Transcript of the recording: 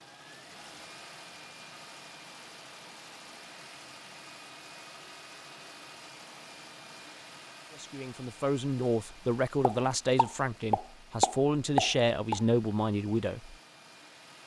Rescuing from the frozen north, the record of the last days of Franklin has fallen to the share of his noble-minded widow.